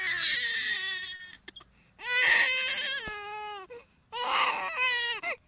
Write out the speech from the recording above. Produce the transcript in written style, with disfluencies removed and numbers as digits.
(no speech)